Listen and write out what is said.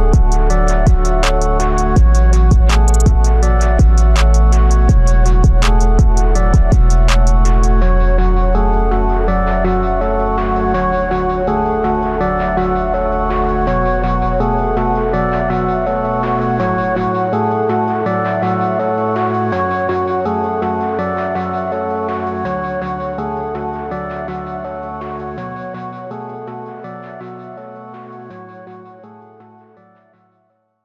(no speech)